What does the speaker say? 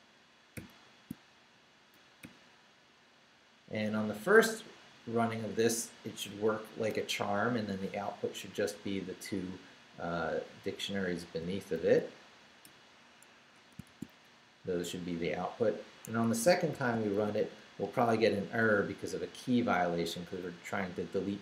And on the first running of this, it should work like a charm, and then the output should just be the two dictionaries beneath of it. Those should be the output. And on the second time we run it, we'll probably get an error because of a key violation, because we're trying to delete